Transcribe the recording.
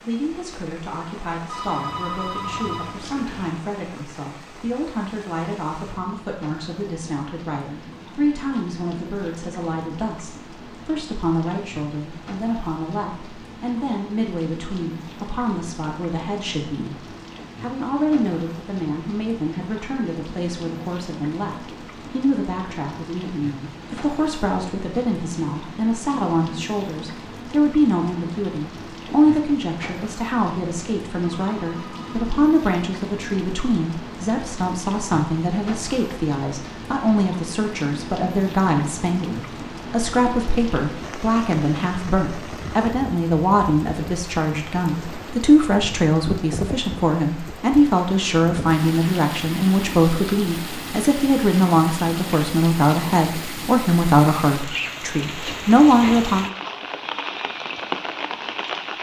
Leaving his critter to occupy the stall where both and Shula for some time fretted himself, the old hunter glided off upon the footmarks of the dismounted rider. 3 times one of the birds has alighted thus, first upon the right shoulder, and then upon the left, and then midway between, upon the spot where the head should be. Having already noted that the man who made them had returned to the place where the horse had been left, he knew the back track would lead him. If the horse browsed with a bit in his mouth and a saddle on his shoulders, there would be no ambiguity, only the conjecture as to how he had escaped from his rider. But upon the branches of a tree between, Zeb Stump saw something that had escaped the eyes, not only of the searchers, but of their guide, Spangler. A scrap of paper, blackened and half burnt, evidently the wadding of a discharged gun. The 2 fresh trails would be sufficient for him, and he felt as sure of finding the direction in which both would lead, as if he had ridden alongside the horseman without a head, or him without a heart. Tree. No longer upon